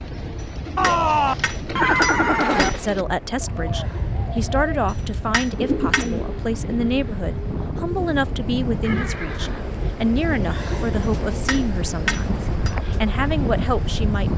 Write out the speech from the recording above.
Settle at Testbridge, he started off to find, if possible, a place in the neighborhood, humble enough to be within his reach, and near enough for the hope of seeing her sometimes, and having what help she might